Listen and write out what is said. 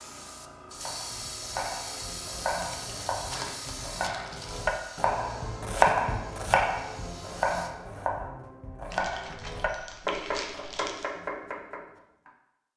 (no speech)